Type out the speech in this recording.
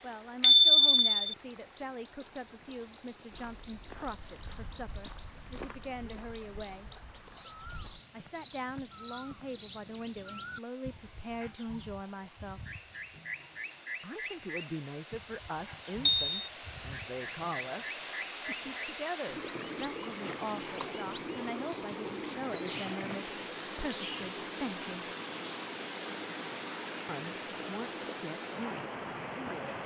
Well, I must go home now to see that Sally cooks up a few of Mr. Johnson's crotchets for supper, for she began to hurry away. I sat down at the long table by the window and slowly prepared to enjoy myself. I think it would be nicer for us infants, as they call us, to keep together. That was an awful shock, and I hope I didn't show it as I murmured, "Perfectly, thank you." One wants to get in, feel